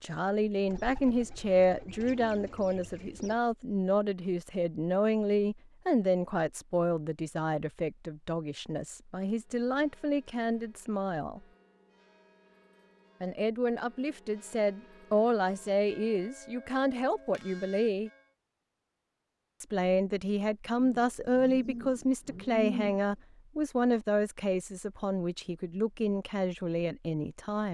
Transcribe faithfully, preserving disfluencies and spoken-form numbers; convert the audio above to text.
Charlie leaned back in his chair, drew down the corners of his mouth, nodded his head knowingly, and then quite spoiled the desired effect of doggishness by his delightfully candid smile. And Edwin, uplifted, said, "All I say is, you can't help what you believe." Explained that he had come thus early because Mister Clayhanger was one of those cases upon which he could look in casually at any time.